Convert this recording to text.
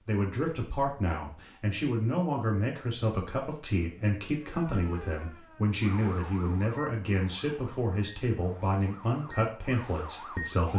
They would drift apart now, and she would no longer make herself a cup of tea and keep company with him when she knew that he would never again sit before his table binding uncut pamphlets.